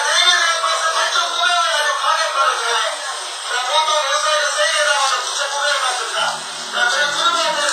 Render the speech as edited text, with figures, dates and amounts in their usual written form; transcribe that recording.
(no speech)